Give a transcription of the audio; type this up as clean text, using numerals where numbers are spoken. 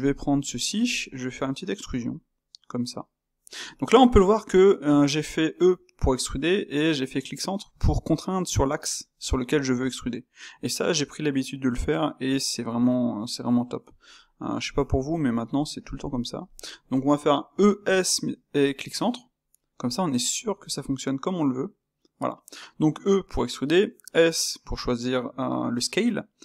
Je vais prendre ceci, je vais faire une petite extrusion, comme ça. Donc là on peut le voir que j'ai fait E pour extruder et j'ai fait clic centre pour contraindre sur l'axe sur lequel je veux extruder. Et ça j'ai pris l'habitude de le faire et c'est vraiment top. Je sais pas pour vous mais maintenant c'est tout le temps comme ça. Donc on va faire ES et clic centre, comme ça on est sûr que ça fonctionne comme on le veut. Voilà. Donc E pour extruder, S pour choisir le scale,